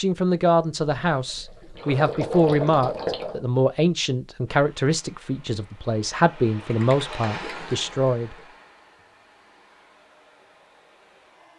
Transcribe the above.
Judging from the garden to the house, we have before remarked that the more ancient and characteristic features of the place had been, for the most part, destroyed.